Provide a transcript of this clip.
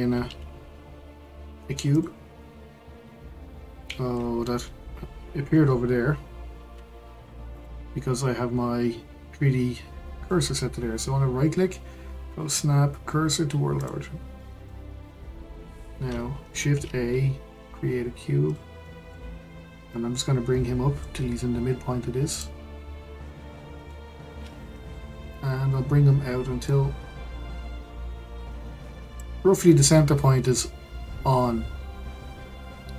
a cube. Oh, that appeared over there because I have my 3D cursor set to there. So I want to right click, go snap cursor to world origin. Now shift A, create a cube, and I'm just going to bring him up till he's in the midpoint of this, and I'll bring him out until roughly the center point is on